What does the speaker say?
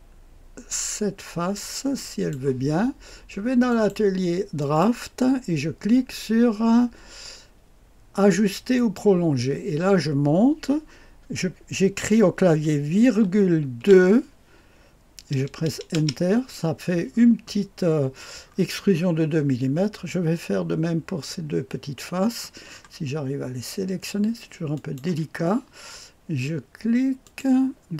cette face, si elle veut bien. Je vais dans l'atelier Draft et je clique sur Ajuster ou prolonger. Et là, je monte, j'écris au clavier ,2 et je presse Enter. Ça fait une petite extrusion de 2 mm. Je vais faire de même pour ces deux petites faces. Si j'arrive à les sélectionner, c'est toujours un peu délicat. Je clique,